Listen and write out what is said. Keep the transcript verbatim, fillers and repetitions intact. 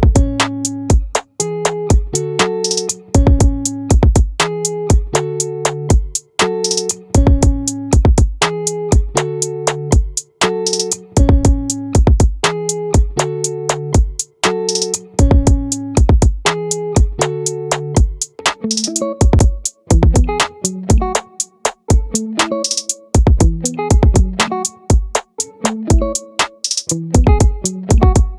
(no speech)